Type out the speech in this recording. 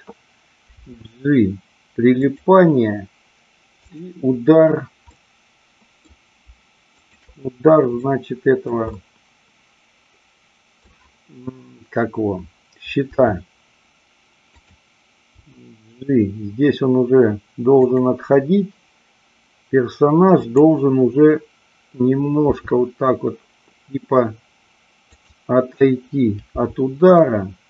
G. Прилипание и удар. Удар, значит, этого какого? Щита. G. Здесь он уже должен отходить. Персонаж должен уже немножко вот так вот типа отойти от удара.